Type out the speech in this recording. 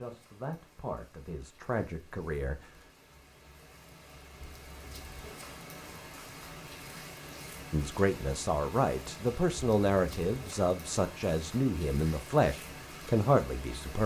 just that part of his tragic career. His greatness are right, the personal narratives of such as knew him in the flesh can hardly be superb.